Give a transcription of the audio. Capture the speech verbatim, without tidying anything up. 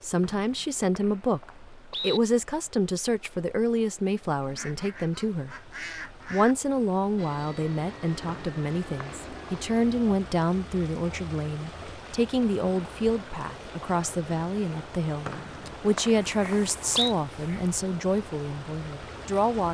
Sometimes she sent him a book. It was his custom to search for the earliest Mayflowers and take them to her. Once in a long while they met and talked of many things. He turned and went down through the orchard lane, taking the old field path across the valley and up the hill, which he had traversed so often and so joyfully in boyhood. Draw water.